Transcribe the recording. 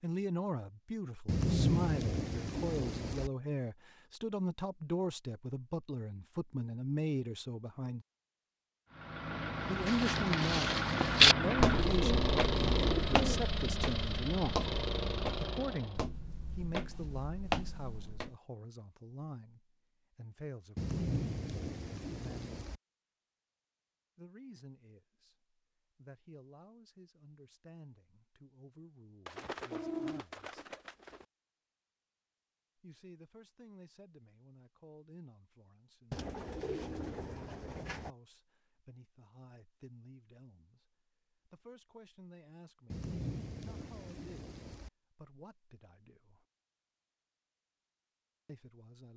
and Leonora, beautiful, smiling with her coils of yellow hair, stood on the top doorstep with a butler and footman and a maid or so behind. The Englishman nodded, had no indication to accept this change or not. Accordingly, he makes the line of his houses a horizontal line, and fails of it. The reason is that he allows his understanding to overrule his eyes. You see, the first thing they said to me when I called in on Florence in the house beneath the high, thin-leaved elms, the first question they asked me was not how I did, but what did I do? If it was, I